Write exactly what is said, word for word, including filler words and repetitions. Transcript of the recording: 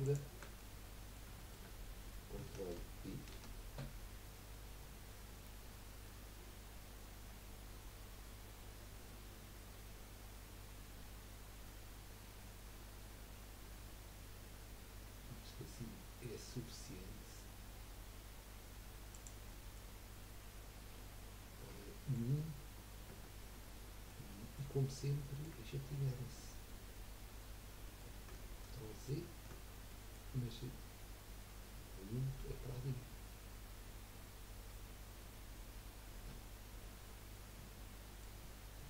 control P. Acho que assim é suficiente. Um. E como sempre, já tiveram-se Ctrl Z, mas o um é para ali.